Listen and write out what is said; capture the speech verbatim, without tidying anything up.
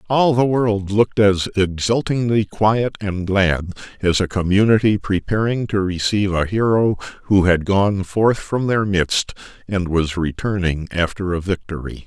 All the world looked as exultingly quiet and glad as a community preparing to receive a hero who had gone forth from their midst and was returning after a victory.